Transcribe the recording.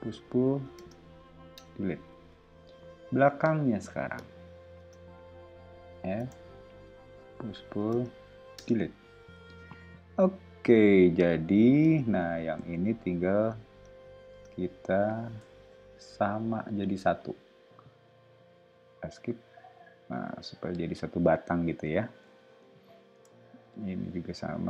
push delete. Belakangnya sekarang push delete. Oke, jadi nah yang ini tinggal kita sama jadi satu. Skip. Nah, supaya jadi satu batang gitu ya. Ini juga sama.